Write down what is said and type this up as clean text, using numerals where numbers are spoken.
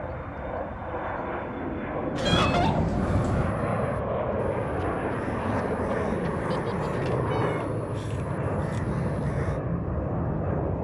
(no speech)